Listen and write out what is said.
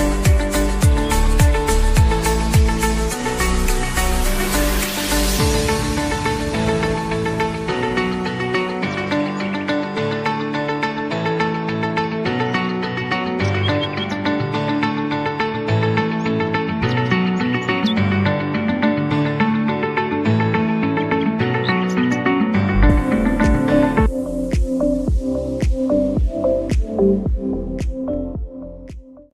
(no speech)